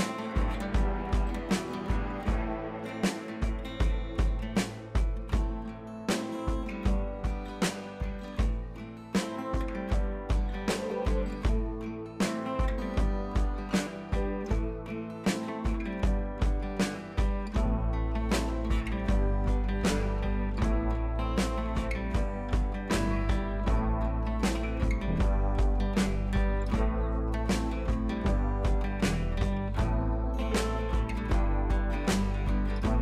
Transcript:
(no speech)